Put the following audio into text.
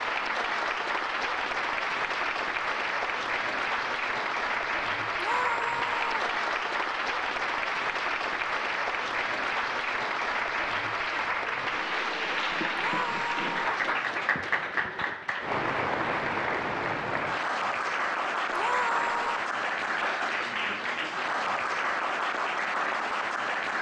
(no speech)